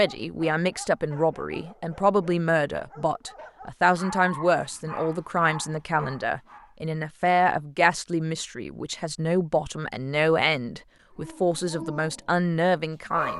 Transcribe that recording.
Already, we are mixed up in robbery and probably murder, but 1,000 times worse than all the crimes in the calendar, in an affair of ghastly mystery which has no bottom and no end, with forces of the most unnerving kind.